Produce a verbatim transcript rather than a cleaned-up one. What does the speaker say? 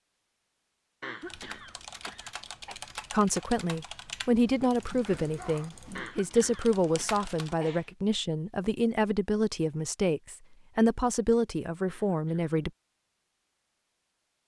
Consequently, when he did not approve of anything, his disapproval was softened by the recognition of the inevitability of mistakes and the possibility of reform in every department.